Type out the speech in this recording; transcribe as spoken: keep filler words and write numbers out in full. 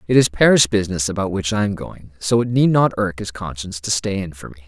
It is parish business about which I am going, so it need not irk his conscience to stay in for me.